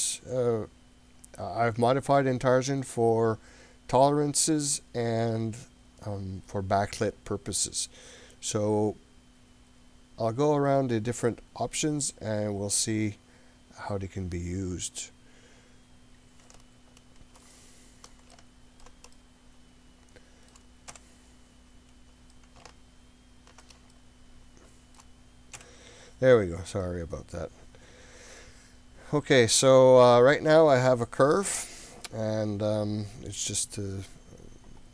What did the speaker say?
I've modified in Tarzan for tolerances and for backlit purposes. So I'll go around the different options and we'll see how they can be used. There we go, sorry about that. Okay, so right now I have a curve, and it's just to